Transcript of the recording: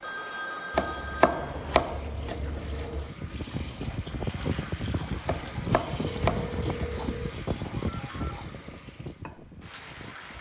(no speech)